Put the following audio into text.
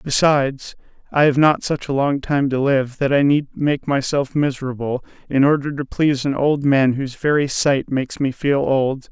Besides, I have not such a long time to live that I need make myself miserable in order to please an old man whose very sight makes me feel old,